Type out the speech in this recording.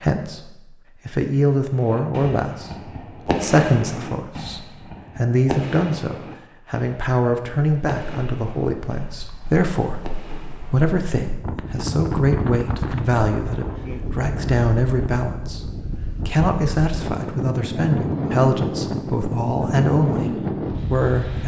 Hence, if it yieldeth more or less, it seconds the force, and these have done so, having power of turning back unto the holy place. Therefore, whatever thing has so great weight and value that it drags down every balance, cannot be satisfied with other spending. Intelligence, both all and only, were